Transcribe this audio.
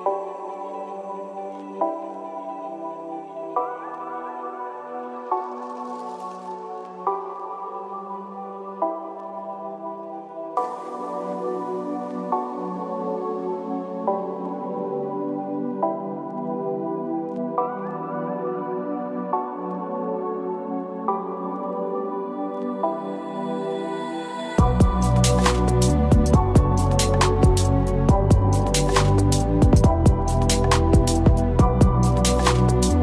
(no speech)